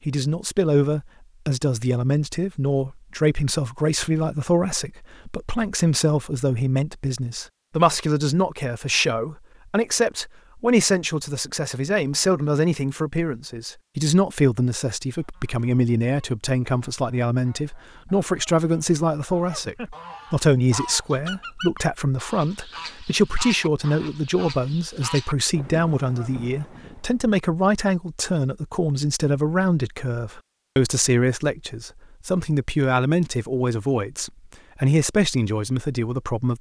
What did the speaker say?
He does not spill over, as does the Alimentive, nor drape himself gracefully like the Thoracic, but planks himself as though he meant business. The Muscular does not care for show, and except when essential to the success of his aim, seldom does anything for appearances. He does not feel the necessity for becoming a millionaire to obtain comforts like the Alimentive, nor for extravagances like the Thoracic. Not only is it square, looked at from the front, but you're pretty sure to note that the jawbones, as they proceed downward under the ear, tend to make a right-angled turn at the corners instead of a rounded curve. He goes to serious lectures, something the pure Alimentive always avoids, and he especially enjoys them if they deal with the problem of